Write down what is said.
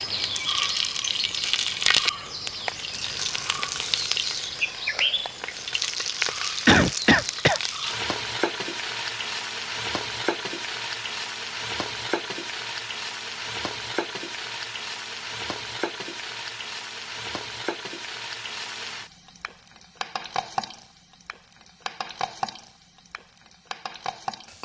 (no speech)